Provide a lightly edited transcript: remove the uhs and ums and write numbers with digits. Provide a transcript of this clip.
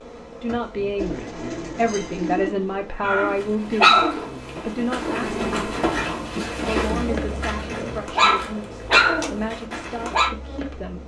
Do not be angry. Everything that is in my power I will do, but do not ask me. So long as the sash is fresh and loose, the magic stops to keep them